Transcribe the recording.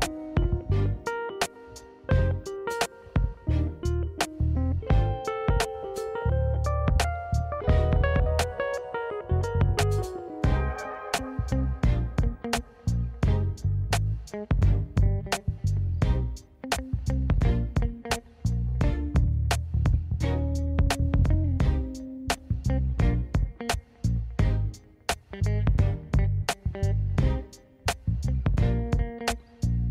(no speech)